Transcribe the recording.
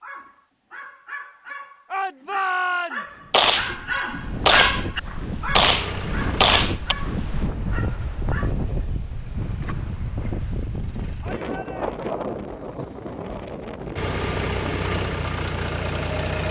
Advance!